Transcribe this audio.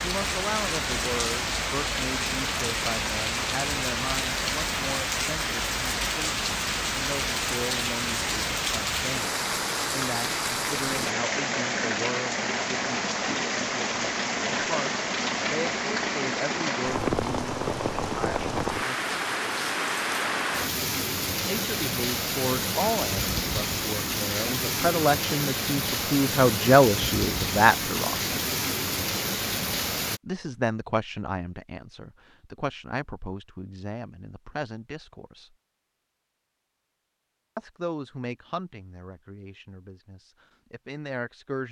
We must allow that the words, first made useless by men, had in their minds much more eccentric implications than those employed in their uses of such things, in that, considering how ignorant they were of the different parts, they at first gave every word the meaning of the child. Nature behaves toward all animals of warfare with a predilection that seems to prove how jealous she is of that prerogative. This is then the question I am to answer, the question I propose to examine in the present discourse. Ask those who make hunting their recreation or business, if in their excursions